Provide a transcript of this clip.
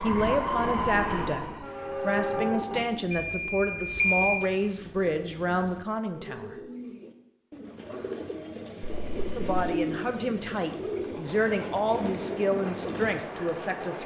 He lay upon its afterdeck, grasping a stanchion that supported the small raised bridge round the conning tower. The body and hugged him tight, exerting all his skill and strength to effect a